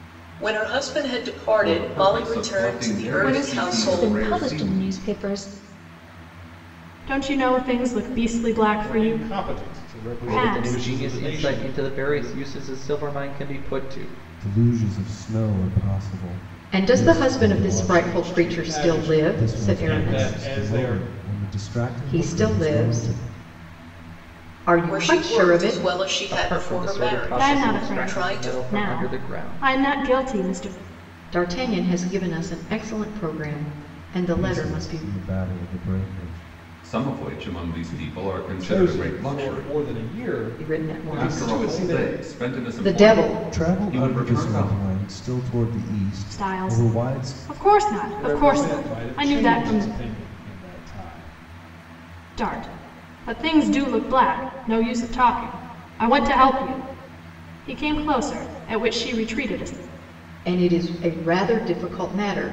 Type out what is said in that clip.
When her husband had departed, Molly returned to the Erdmann household. It's been published in the newspapers. Don't you know things look beastly black for you? Perhaps. An ingenious insight into the various uses a silver mine can be put to. Delusions of snow are possible. And does the husband of this frightful creature still live? Said Aramis. He still lives. Are you quite sure of it? As well as she had before her marriage. I am not afraid. Now, I am not guilty, Mr. D'Artagnan has given us an excellent program, and the letter must be the battle of the breakers. Some of which among these people are considered a great luxury. More than a year. Be written at once. After a whole day spent in the devil. Travel under this line, still toward the east. Styles. Over wide. Of course not. Of course not. I knew that from the Dart. But things do look black. No use of talking. I want to help you. He came closer, at which she retreated. And it is a rather difficult matter.